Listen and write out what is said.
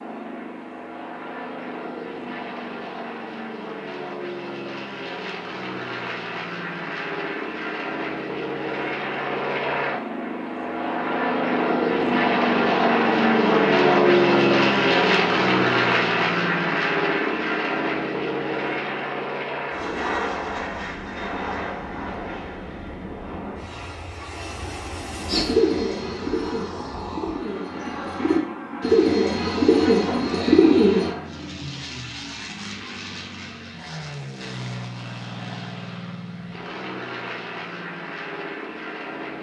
(no speech)